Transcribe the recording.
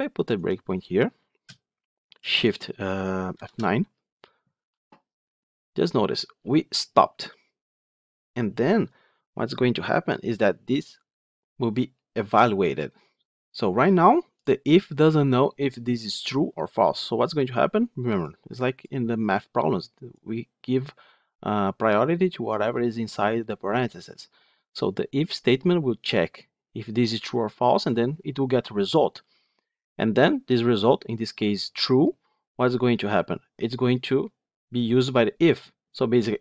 I put a breakpoint here, Shift F9, just notice we stopped. And then what's going to happen is that this will be evaluated. So right now, the if doesn't know if this is true or false. So what's going to happen? Remember, it's like in the math problems, we give priority to whatever is inside the parentheses. So the if statement will check if this is true or false, and then it will get a result. And then this result, in this case true, what's going to happen? It's going to be used by the if. So basically